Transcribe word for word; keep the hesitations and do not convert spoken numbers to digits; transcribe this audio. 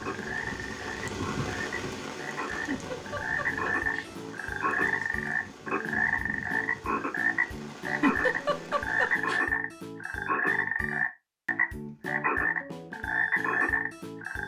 (no speech)